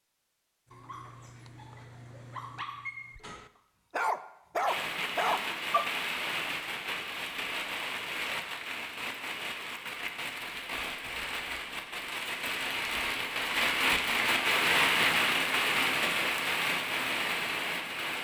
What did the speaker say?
(no speech)